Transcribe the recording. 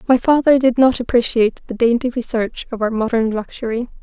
My father did not appreciate the dainty research of our modern luxury.